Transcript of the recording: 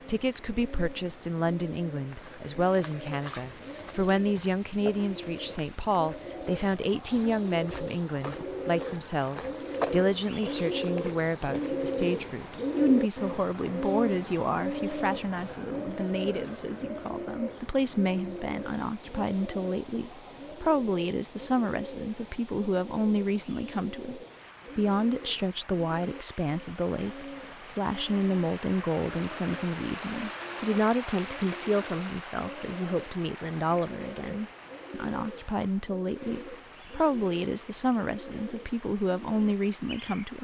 Tickets could be purchased in London, England, as well as in Canada. For when these young Canadians reached St. Paul, they found 18 young men from England, like themselves, diligently searching the whereabouts of the stage route. You wouldn't be so horribly bored as you are if you fraternized with the natives, as you call them. The place may have been unoccupied until lately. Probably it is the summer residence of people who have only recently come to it. Beyond it stretched the wide expanse of the lake, flashing in the molten gold and crimson of evening. He did not attempt to conceal from himself that he hoped to meet Lynde Oliver again. Unoccupied until lately. Probably it is the summer residence of people who have only recently come to it.